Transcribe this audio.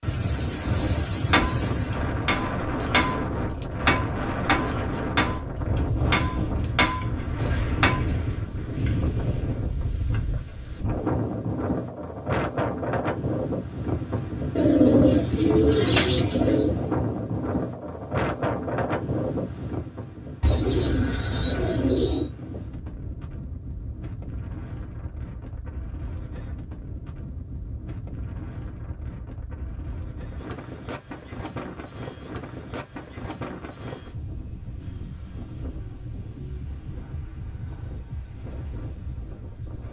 (no speech)